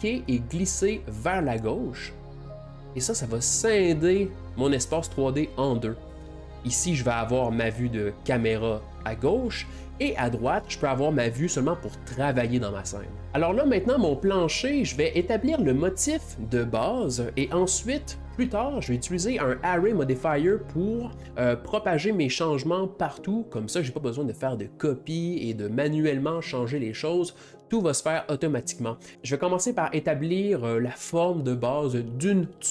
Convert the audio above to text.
cliquer et glisser vers la gauche. Et ça va scinder mon espace 3D en deux. Ici, je vais avoir ma vue de caméra à gauche et à droite, je peux avoir ma vue seulement pour travailler dans ma scène. Alors là, maintenant, mon plancher, je vais établir le motif de base et ensuite, plus tard, je vais utiliser un Array Modifier pour propager mes changements partout. Comme ça, je n'ai pas besoin de faire de copie et de manuellement changer les choses. Tout va se faire automatiquement. Je vais commencer par établir la forme de base d'une